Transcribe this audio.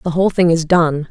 The whole thing is done.